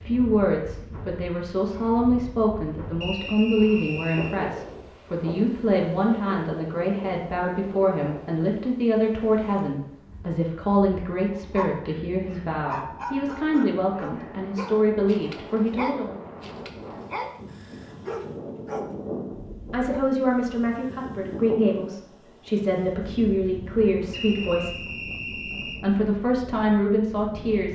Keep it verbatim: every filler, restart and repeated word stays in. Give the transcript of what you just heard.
Few words, but they were so solemnly spoken that the most unbelieving were impressed. For the youth laid one hand on the grey head bowed before him, and lifted the other toward heaven, as if calling the Great Spirit to hear his vow. He was kindly welcomed, and his story believed, for he told them. "I suppose you are Mister Matthew Cuthbert of Green Gables," she said in a peculiarly clear, sweet voice. And for the first time Reuben saw tears